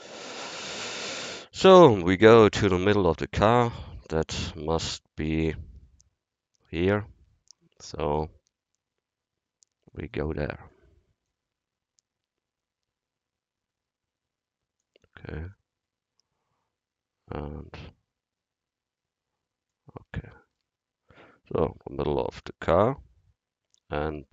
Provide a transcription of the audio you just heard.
So we go to the middle of the car. That must be here. So we go there. Okay. And okay. So the middle of the car, and